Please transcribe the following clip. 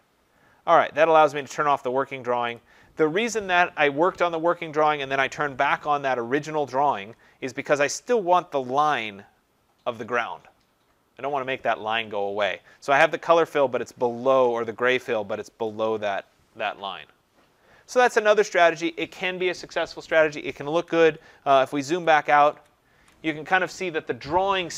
All right, that allows me to turn off the working drawing. The reason that I worked on the working drawing and then I turned back on that original drawing is because I still want the line of the ground. I don't want to make that line go away. So I have the color fill, but it's below, or the gray fill, but it's below that line. So that's another strategy. It can be a successful strategy. It can look good. If we zoom back out, you can kind of see that the drawing